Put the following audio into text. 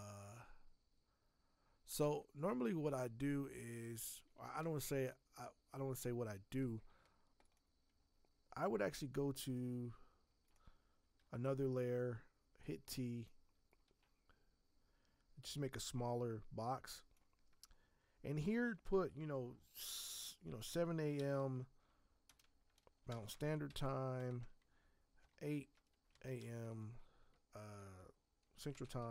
So normally what I do is, I don't want to say what I do. I would actually go to another layer, hit T, just make a smaller box, and here put 7 a.m. Mountain Standard Time, 8 a.m. Central Time.